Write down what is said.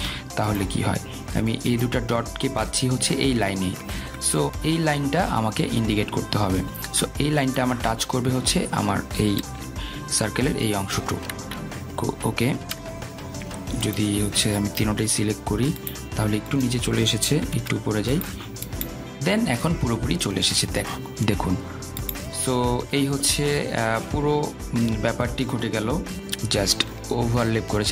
তাহলে কি হয়, আমি এই দুটো ডটকে পাচ্ছি হচ্ছে এই লাইনে। সো এই লাইনটা আমাকে ইন্ডিকেট করতে হবে। সো এই লাইনটা আমার টাচ করবে হচ্ছে আমার এই সার্কেলের এই অংশটুকু। ওকে, যদি হচ্ছে আমি তিনটাই সিলেক্ট করি তাহলে একটু নিচে চলে এসেছে, একটু উপরে যাই, দেন এখন পুরোপুরি চলে এসেছে দেখুন। সো এই হচ্ছে পুরো ব্যাপারটি ঘটে গেল, জাস্ট ওভারল্যাপ করেছে।